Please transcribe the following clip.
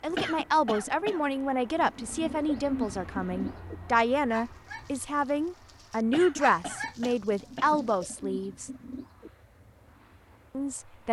I look at my elbows every morning when I get up to see if any dimples are coming. Diana is having a new dress made with elbow sleeves that